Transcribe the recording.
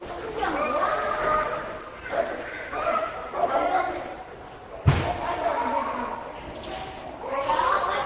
(no speech)